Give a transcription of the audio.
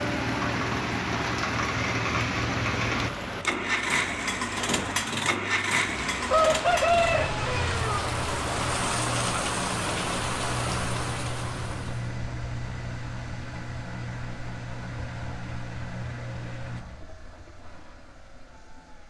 (no speech)